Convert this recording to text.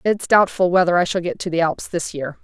It's doubtful whether I shall get to the Alps this year.